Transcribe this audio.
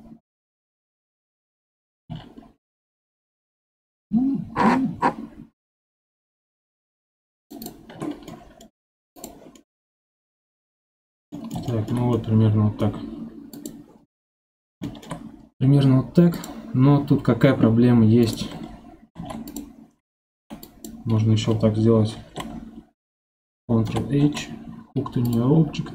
Так, ну вот примерно вот так. Примерно вот так. Но тут какая проблема есть? Можно еще вот так сделать. Ctrl-H. Hook to new object.